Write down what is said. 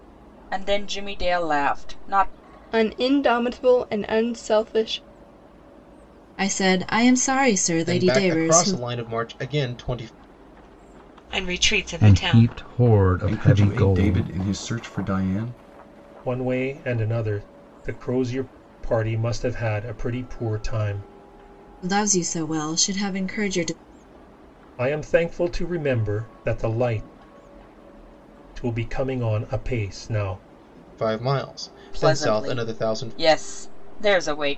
And then Jimmie Dale laughed, not an indomitable and unselfish. I said, I am sorry, sir, Lady Davers. Across the line of march again, 20. And retreats in the town. And heaped hoard of heavy gold. David in his search for Diane? One way and another, the Crozier party must have had a pretty poor time. Who loves you so well should have encouraged you to. I am thankful to remember that the light will be coming on apace now. 5 miles. Then south another 1,000. Yes, there's a way.